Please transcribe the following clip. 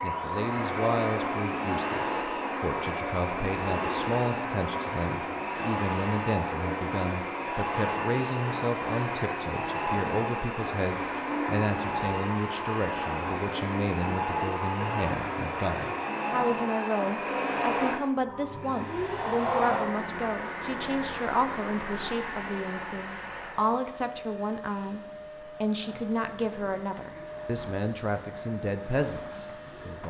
Yet the lady's wiles proved useless, for Chichikov paid not the smallest attention to them, even when the dancing had begun, but kept raising himself on tiptoe to peer over people's heads and ascertain in which direction the bewitching maiden with the golden hair had gone. "How is my roe? I can come but this once, then forever must go." She changed her also into the shape of the young queen, all except her one eye, and she could not give her another. "This man traffics in dead peasants," replied